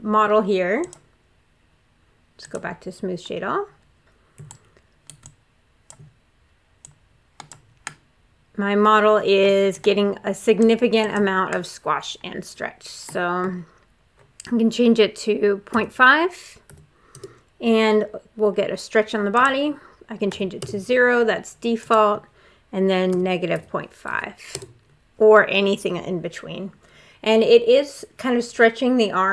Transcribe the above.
model here. Let's go back to Smooth Shade All. My model is getting a significant amount of squash and stretch, so I can change it to 0.5 and we'll get a stretch on the body. I can change it to 0, that's default, and then -0.5 or anything in between. And it is kind of stretching the arm